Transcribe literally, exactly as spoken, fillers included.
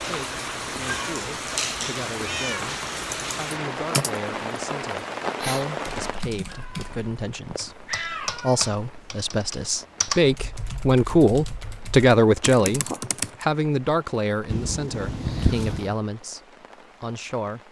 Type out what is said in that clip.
together with James, having the guardrail in the center. Hell is paved with good intentions. Also, asbestos. Bake, when cool, together with jelly, having the dark layer in the center. King of the elements. On shore,